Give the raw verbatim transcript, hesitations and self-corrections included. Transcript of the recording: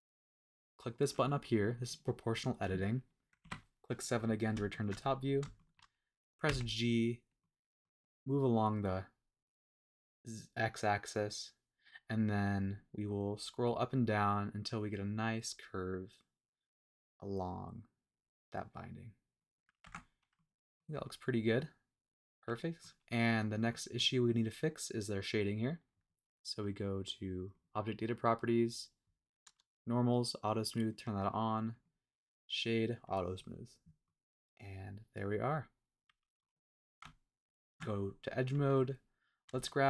Click this button up here. This is proportional editing. Click seven again to return to top view. Press G, move along the x-axis, and then we will scroll up and down until we get a nice curve along that binding. That looks pretty good. Perfect. And the next issue we need to fix is their shading here. So we go to Object Data Properties, Normals, Auto Smooth, turn that on, Shade, Auto Smooth. And there we are. Go to Edge Mode. Let's grab